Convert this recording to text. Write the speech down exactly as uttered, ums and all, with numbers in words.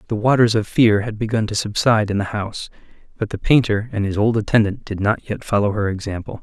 The waters of fear had begun to subside in the house, but the painter and his old attendant did not yet follow her example.